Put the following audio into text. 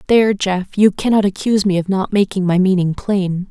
There, Jeff, you cannot accuse me of not making my meaning plain.